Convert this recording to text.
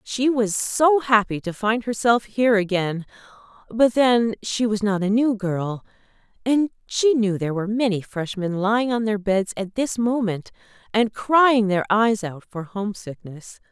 She was so happy to find herself here again. But then she was not a new girl, and she knew there were many freshmen lying on their beds at this moment and crying their eyes out for homesickness.